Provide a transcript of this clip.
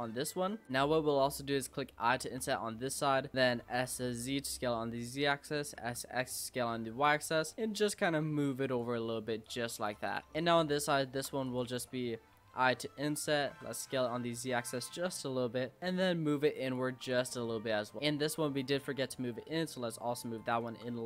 on this one. Now what we'll also do is click I to inset on this side, then SZ to scale on the Z axis, SX to scale on the Y axis, and just kind of move it over a little bit just like that. And now on this side, this one will just be I to inset, let's scale it on the Z axis just a little bit, and then move it inward just a little bit as well. And this one we did forget to move it in, so let's also move that one in a